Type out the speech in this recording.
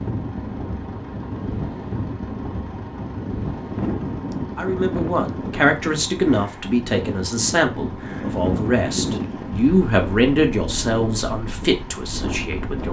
I remember one, characteristic enough to be taken as a sample of all the rest. You have rendered yourselves unfit to associate with your